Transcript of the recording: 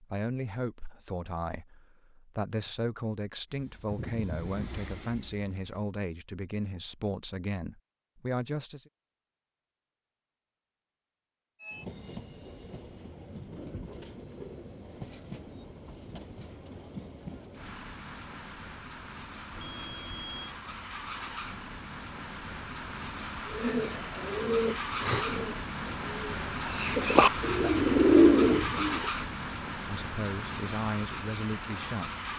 I only hope, thought I, that this so-called extinct volcano won't take a fancy in his old age to begin his sports again. We are just as... I suppose his eyes resolutely shut.